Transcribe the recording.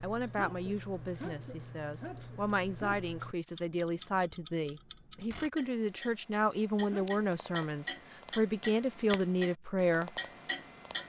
I went about my usual business, he says, while my anxiety increased as I daily sighed to thee. He frequented the church now even when there were no sermons, for he began to feel the need of prayer.